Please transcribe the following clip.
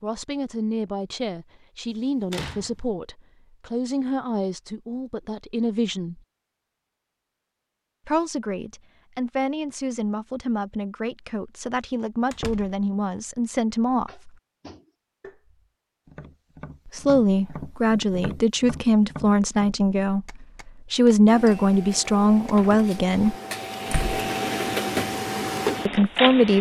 Grasping at a nearby chair, she leaned on it for support, closing her eyes to all but that inner vision. Charles agreed, and Fanny and Susan muffled him up in a great coat so that he looked much older than he was, and sent him off. Slowly, gradually, the truth came to Florence Nightingale. She was never going to be strong or well again. The conformity